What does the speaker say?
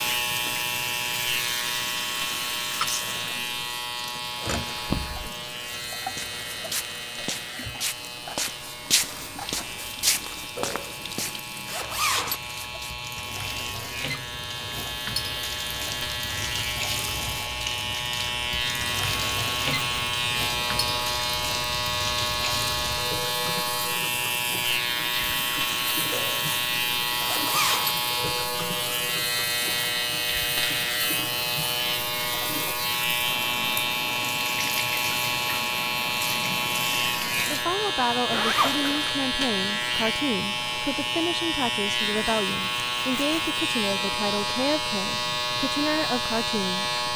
Battle of the City campaign, Khartoum, put the finishing touches to the rebellion and gave to Kitchener the title KOK, Kitchener of Khartoum.